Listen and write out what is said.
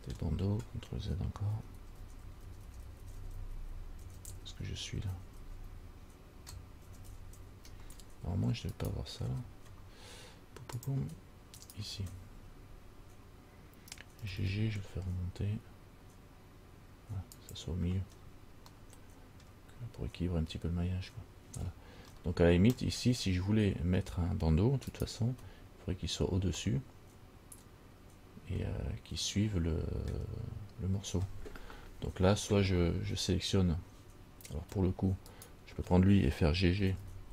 Des bandeaux, CTRL Z encore. Est-ce que je suis là? Normalement je ne devais pas avoir ça là. Ici. GG, je fais remonter. Voilà, ça soit au milieu. Pour équilibrer un petit peu le maillage, quoi. Voilà. Donc à la limite, ici, si je voulais mettre un bandeau, de toute façon, il faudrait qu'il soit au-dessus et qu'il suive le morceau. Donc là, soit je sélectionne, alors pour le coup, je peux prendre lui et faire GG